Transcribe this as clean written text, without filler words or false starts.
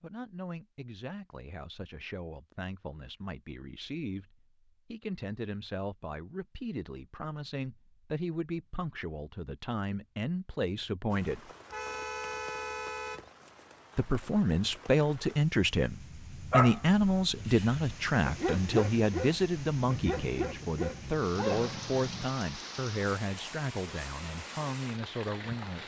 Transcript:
but not knowing exactly how such a show of thankfulness might be received, he contented himself by repeatedly promising that he would be punctual to the time and place appointed. The performance failed to interest him, and the animals did not attract until he had visited the monkey cage for the third or fourth time. Her hair had straggled down and hung in a sort of ringlet